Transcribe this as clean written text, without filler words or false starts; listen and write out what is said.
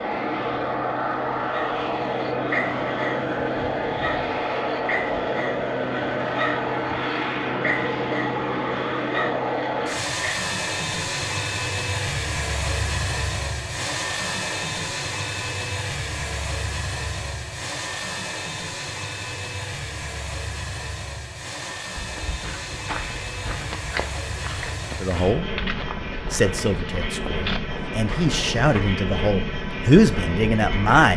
The hole? Said Silvertail Squirrel, and he shouted into the hole, "Who's been digging up my